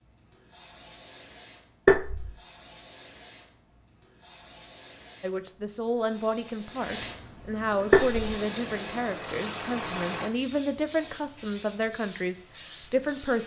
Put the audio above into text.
by which the soul and body can part, and how, according to the different characters, temperaments, and even the different customs of their countries, different persons